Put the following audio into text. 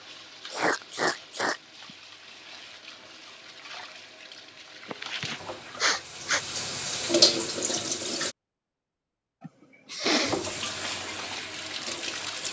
(no speech)